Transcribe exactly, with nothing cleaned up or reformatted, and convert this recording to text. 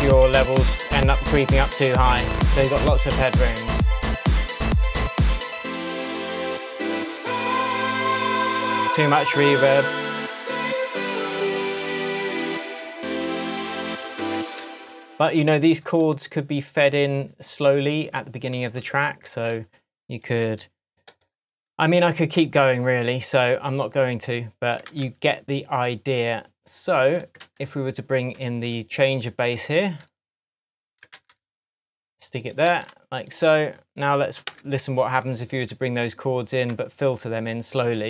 your levels end up creeping up too high. So you've got lots of headrooms. Too much reverb. But you know, these chords could be fed in slowly at the beginning of the track, so you could, I mean, I could keep going really, so I'm not going to, but you get the idea. So if we were to bring in the change of bass here, stick it there, like so. Now let's listen what happens if you were to bring those chords in, but filter them in slowly.